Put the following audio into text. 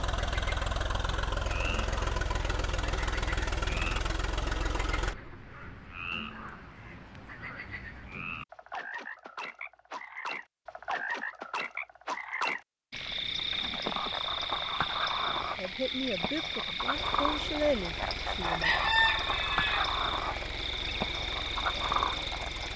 Hit me a bit with a black porcelain.